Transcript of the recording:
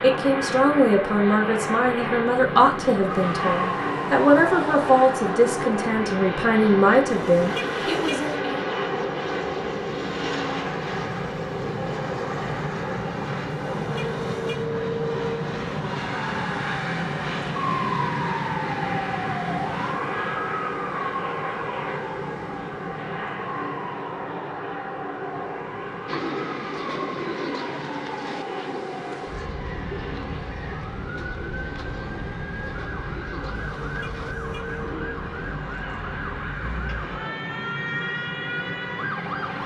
It came strongly upon Margaret's mind that her mother ought to have been told that whatever her faults of discontent and repining might have been, it was